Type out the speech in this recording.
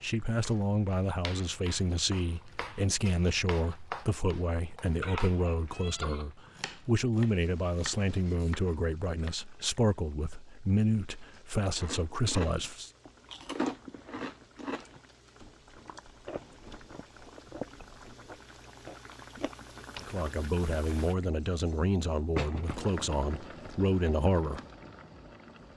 She passed along by the houses facing the sea and scanned the shore, the footway, and the open road close to her, which, illuminated by the slanting moon to a great brightness, sparkled with minute facets of crystallized. Like a boat having more than a dozen Marines on board with cloaks on, rode into harbor.